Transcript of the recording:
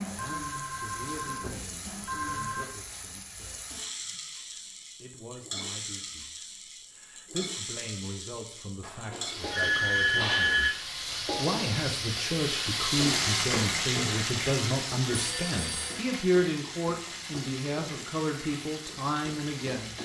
It was my duty. This blame results from the facts which I call attention to. Why has the Church decreed concerning things which it does not understand? He appeared in court in behalf of colored people time and again.